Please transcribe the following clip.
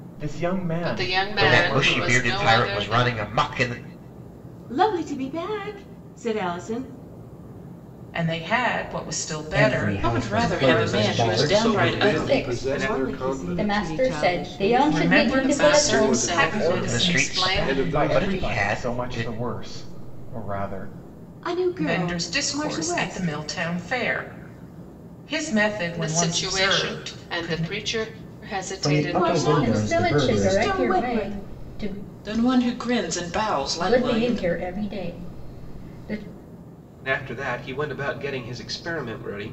This young man. But the young man, that bushy-bearded pirate was running amok in the... Lovely to be back, said Allison. And they had what was still better. I would rather have a man who was downright ugly. The master said the young should be doing the certain in the streets. But if he had, so much the worse. Or rather, a new girl. Vendor's discourse at the Milltown Fair. His method when once observed, and the preacher hesitated. Than one who grins and bows like William. Good behavior every day. After that, he went about getting his experiment ready,